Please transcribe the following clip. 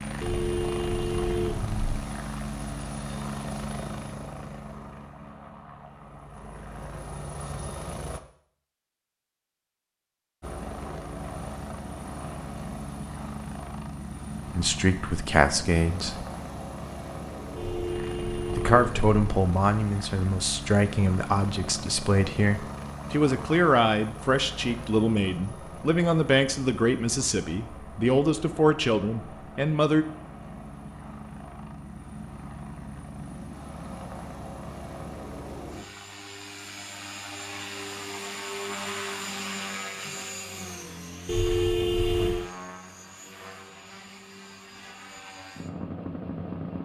And streaked with cascades. The carved totem pole monuments are the most striking of the objects displayed here. She was a clear-eyed, fresh-cheeked little maiden, living on the banks of the great Mississippi, the oldest of 4 children, and mothered